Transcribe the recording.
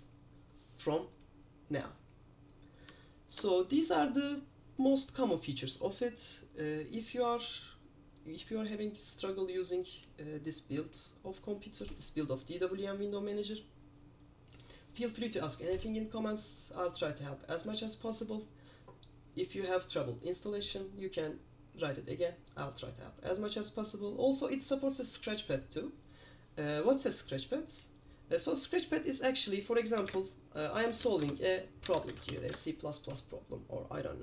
from now. So these are the most common features of it. If you are having struggle using this build of computer, this build of DWM Window Manager, feel free to ask anything in comments. I'll try to help as much as possible. If you have trouble installation, you can write it again. I'll try to help as much as possible. Also, it supports a scratchpad too. What's a scratchpad? So scratchpad is actually, for example, I am solving a problem here, a C++ problem, or I don't know.